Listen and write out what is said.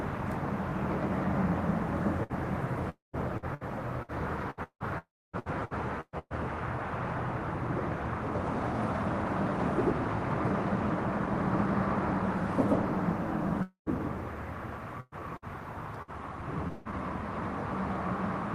(no speech)